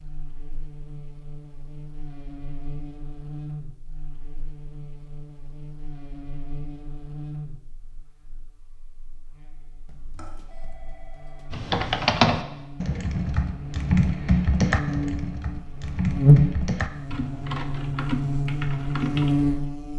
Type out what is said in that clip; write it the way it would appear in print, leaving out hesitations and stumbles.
(no speech)